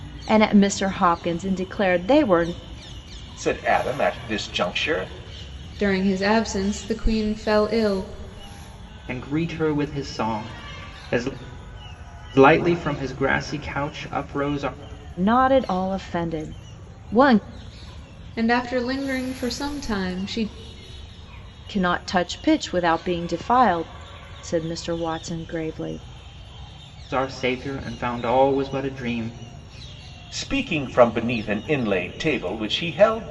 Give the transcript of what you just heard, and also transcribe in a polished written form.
and at Mr. Hopkins and declared they were, said Adam at this juncture. During his absence, the Queen fell ill, and greet her with his song. As lightly from his grassy couch uprose, not at all offended. One, and after lingering for some time, she cannot touch pitch without being defiled, said Mr. Watson gravely. Our Savior, and found all was but a dream. Speaking from beneath an inlaid table which he held